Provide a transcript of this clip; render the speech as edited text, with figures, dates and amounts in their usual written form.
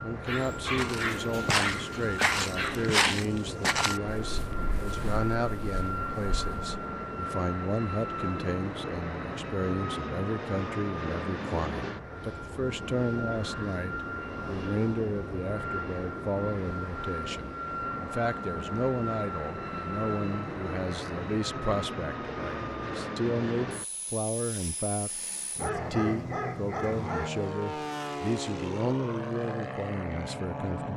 One cannot see the result on the straight, but I fear it means that the ice has run out again in places. We find one hut contains an experience of every country and every climate. At the first turn last night, the remainder of the afterglow follow in rotation. In fact, there is no one idle, and no one who has the least prospect of idleness. Steel meat, flour, and fat, tea, cocoa, and sugar. These are the only real requirements for a comfortable